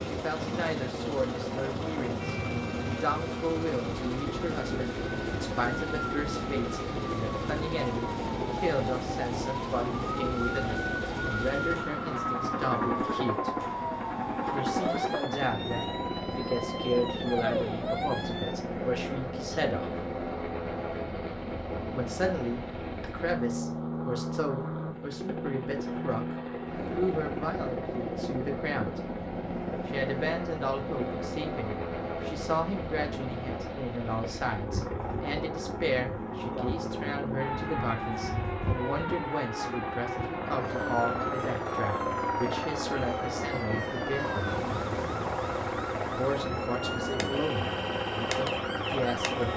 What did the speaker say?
Falcon 9 的 sword is no weariness, indomitable will to reach her husband in spite of the fierce fates and the cunning enemy, killed or sense somebody came within her, and rendered her instincts doubly acute. There seems no doubt that, if he gets scared he will either make a bolt of it, or shriek his head off. When suddenly, a crevice, or stone, or slippery bit of rock, threw her violently to the ground. She had abandoned all hope of saving him. She saw him gradually hemmed in on all sides, and in despair she gazed round her into the darkness, and wondered whence he would presently come to fall to the death trap which his relentless enemy had prepared for him. Of course, unfortunate St. Filomena, weeping, he asked for